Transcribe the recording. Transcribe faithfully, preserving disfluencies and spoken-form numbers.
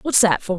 What's that for?